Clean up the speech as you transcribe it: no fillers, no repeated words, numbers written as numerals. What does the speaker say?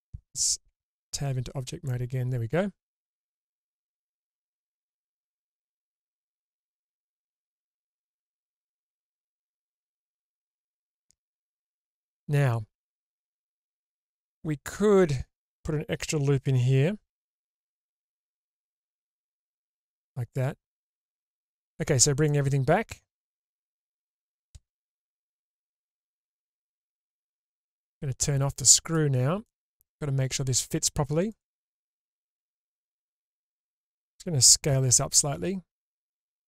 Let's tab into object mode again. There we go. Now, we could put an extra loop in here, like that. Okay, so bring everything back. I'm going to turn off the screw now. Got to make sure this fits properly. Just going to scale this up slightly.